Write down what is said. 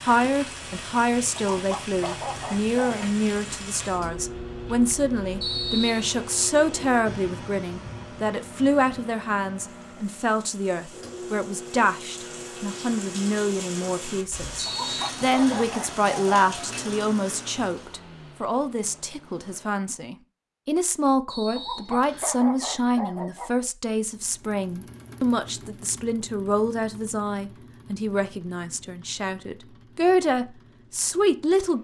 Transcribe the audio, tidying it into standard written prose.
Higher and higher still they flew, nearer and nearer to the stars, when suddenly the mirror shook so terribly with grinning that it flew out of their hands and fell to the earth, where it was dashed in 100 million and more pieces. Then the wicked sprite laughed till he almost choked, for all this tickled his fancy. In a small court, the bright sun was shining in the first days of spring, so much that the splinter rolled out of his eye, and he recognized her and shouted, "Gerda, sweet little